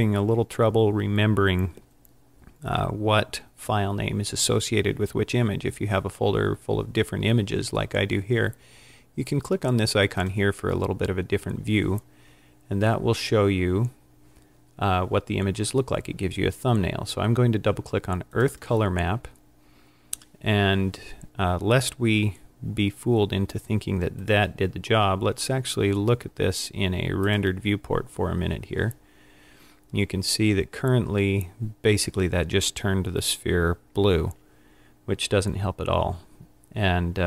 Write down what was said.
having a little trouble remembering what file name is associated with which image. If you have a folder full of different images like I do here, you can click on this icon here for a little bit of a different view, and that will show you what the images look like. It gives you a thumbnail. So I'm going to double click on Earth Color Map, and lest we be fooled into thinking that that did the job, let's actually look at this in a rendered viewport for a minute here. You can see that currently basically that just turned the sphere blue, which doesn't help at all. And